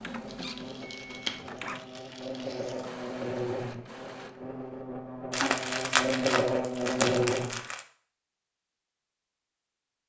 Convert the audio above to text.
(no speech)